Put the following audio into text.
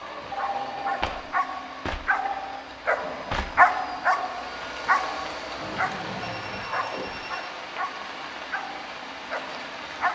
(no speech)